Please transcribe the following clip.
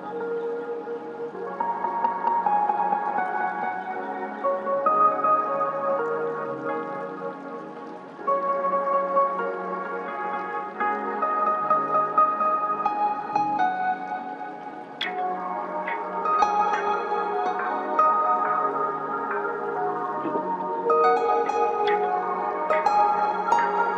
(no speech)